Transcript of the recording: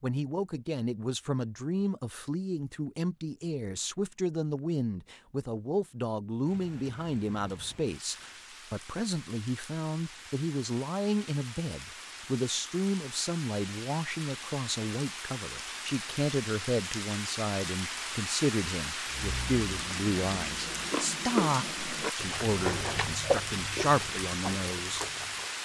When he woke again, it was from a dream of fleeing through empty air, swifter than the wind, with a wolf dog looming behind him out of space. But presently he found that he was lying in a bed, with a stream of sunlight washing across a white coverlet. She canted her head to one side and considered him with bearded blue eyes. "Stop!" she ordered, and struck him sharply on the nose.